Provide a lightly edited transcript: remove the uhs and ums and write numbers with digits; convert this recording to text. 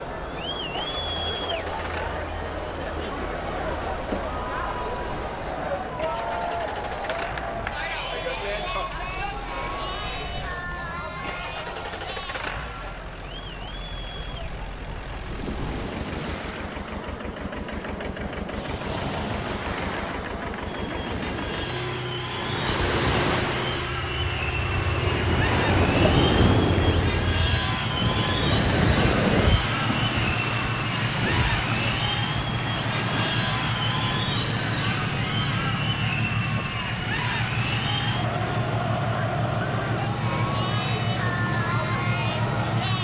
(no speech)